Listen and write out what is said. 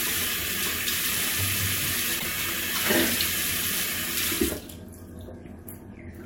(no speech)